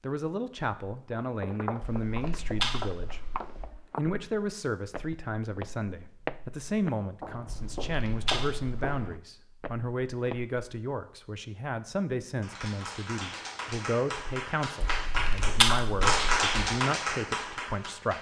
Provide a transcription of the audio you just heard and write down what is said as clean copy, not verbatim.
There was a little chapel down a lane leading from the main street of the village, in which there was service 3 times every Sunday. At the same moment, Constance Channing was traversing the Boundaries, on her way to Lady Augusta York's, where she had, some days since, commenced her duties. I will go to pay counsel. I give you my word, if you do not take it to quench strife.